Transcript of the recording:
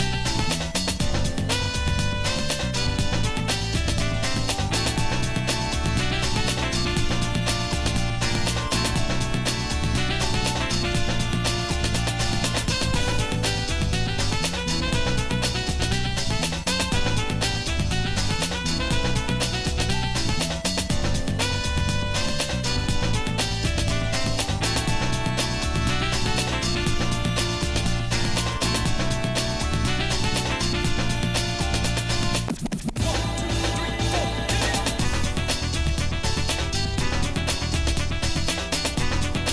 (no speech)